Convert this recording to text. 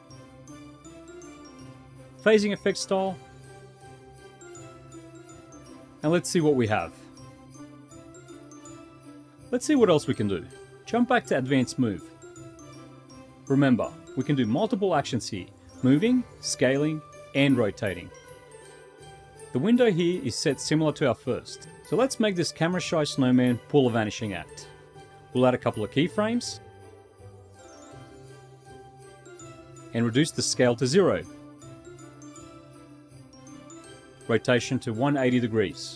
Phasing a fixed stall. And let's see what we have. Let's see what else we can do. Jump back to advanced move. Remember, we can do multiple actions here. Moving, scaling, and rotating. The window here is set similar to our first. So let's make this camera shy snowman pull a vanishing act. We'll add a couple of keyframes. And reduce the scale to 0. Rotation to 180 degrees.